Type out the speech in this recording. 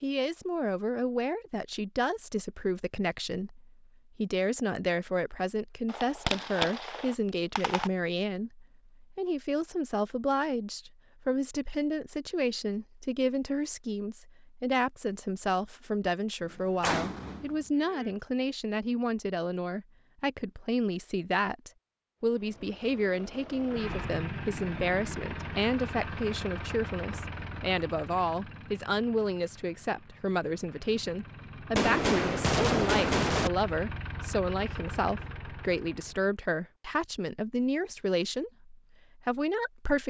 He is, moreover, aware that she does disapprove the connection. He dares not therefore at present confess to her his engagement with Marianne, and he feels himself obliged, from his dependent situation, to give into her schemes, and absent himself from Devonshire for a while. It was not inclination that he wanted Elinor. I could plainly see that. Willoughby's behaviour in taking leave of them, his embarrassment and affectation of cheerfulness, and above all, his unwillingness to accept her mother's invitation, a backwardness so unlike a lover, so unlike himself, greatly disturbed her. Attachment of the nearest relation? Have we not perfect